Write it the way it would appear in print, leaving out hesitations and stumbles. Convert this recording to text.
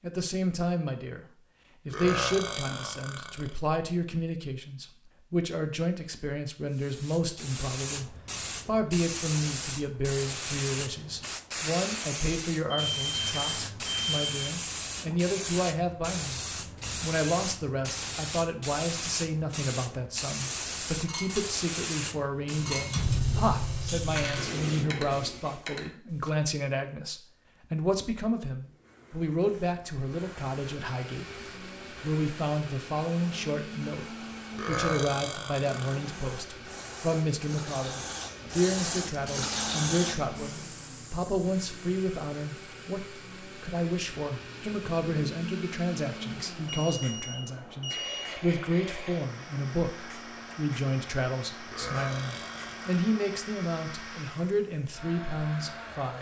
At the same time, my dear, if they should condescend to reply to your communications, which our joint experience renders most improbable, far be it from me to be a barrier to your wishes. One, I paid for your articles, chopped, my dear, and the other two I have by me. When I lost the rest, I thought it wise to say nothing about that sum, but to keep it secretly for a rainy day. "Ha!" said my aunt, knitting her brows thoughtfully, and glancing at Agnes. "And what's become of him?" We rode back to her little cottage at Highgate, where we found the following short note, which had arrived by that morning's post, from Mr. Micawber. "Dear Mr. Traddles and dear Trotwood, Papa once free with honor, what could I wish for? Mr. Micawber has entered the transactions, he calls them transactions, with great form in a book," rejoined Traddles, smiling, "and he makes the amount £103 5."